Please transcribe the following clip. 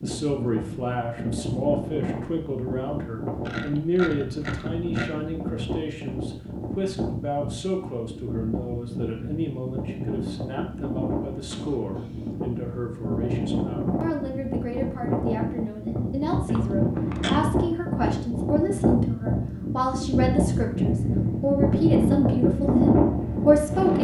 The silvery flash of small fish twinkled around her, and myriads of tiny shining crustaceans whisked about so close to her nose that at any moment she could have snapped them up by the score into her voracious mouth. Nora lingered the greater part of the afternoon in Elsie's room, asking her questions or listening to her while she read the scriptures, or repeated some beautiful hymn, or spoke